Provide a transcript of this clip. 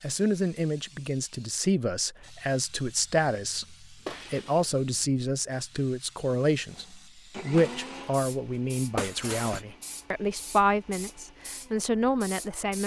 As soon as an image begins to deceive us as to its status, it also deceives us as to its correlations, which are what we mean by its reality. At least 5 minutes, and so Norman at the same